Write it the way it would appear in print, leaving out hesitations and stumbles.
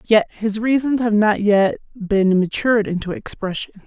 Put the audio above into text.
yet his reasons have not yet been matured into expression.